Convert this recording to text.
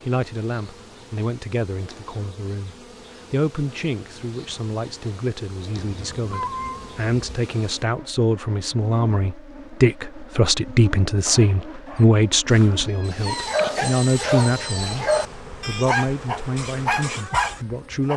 He lighted a lamp, and they went together into the corner of the room. The open chink through which some light still glittered was easily discovered, and, taking a stout sword from his small armoury, Dick thrust it deep into the seam and weighed strenuously on the hilt. "Now no true natural man, but God made and twain by intention, and brought true love